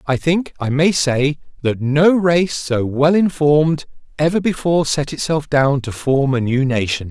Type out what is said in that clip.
I think I may say that no race so well informed ever before set itself down to form a new nation.